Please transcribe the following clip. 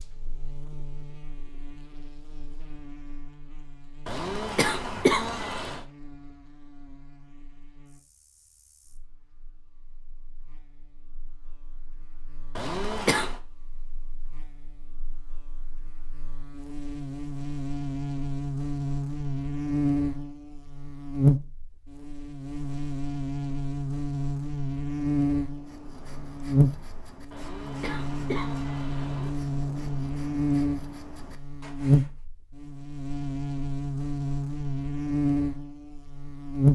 (no speech)